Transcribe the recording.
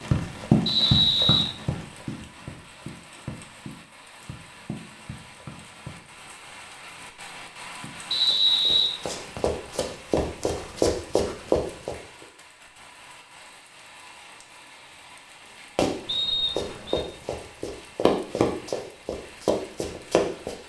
(no speech)